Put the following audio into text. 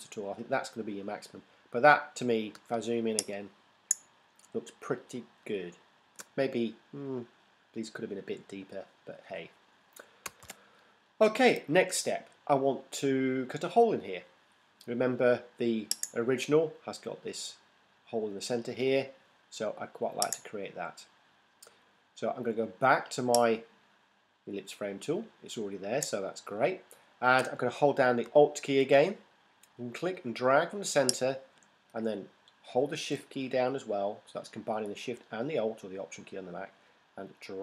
at all. I think that's going to be your maximum. But that, to me, if I zoom in again, looks pretty good. Maybe these could have been a bit deeper, but hey. Okay, next step. I want to cut a hole in here. Remember, the original has got this hole in the center here, so I'd quite like to create that. So I'm going to go back to my ellipse frame tool. It's already there, so that's great. And I'm going to hold down the Alt key again, and click and drag from the center, and then hold the Shift key down as well. So that's combining the Shift and the Alt, or the Option key on the Mac, and drag